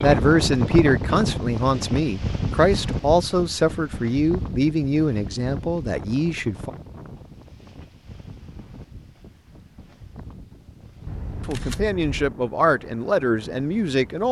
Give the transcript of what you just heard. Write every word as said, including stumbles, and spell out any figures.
That verse in Peter constantly haunts me. Christ also suffered for you, leaving you an example that ye should follow. Companionship of art and letters and music and all